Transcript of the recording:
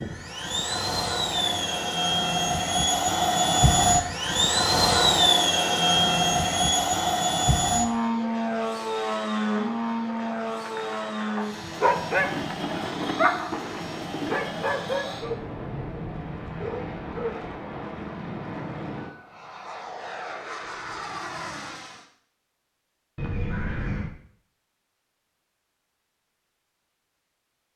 (no speech)